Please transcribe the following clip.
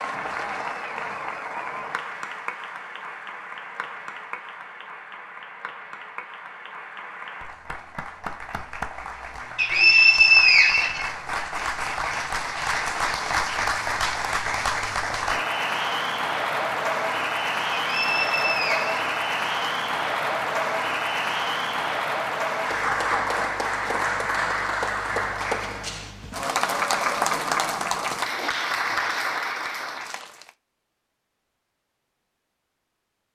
(no speech)